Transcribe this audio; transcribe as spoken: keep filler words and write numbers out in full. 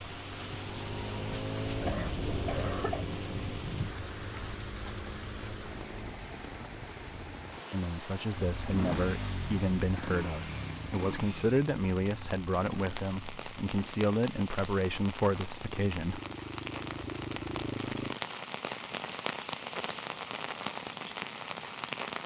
And then such as this had never even been heard of. It was considered that Melius had brought it with him and concealed it in preparation for this occasion.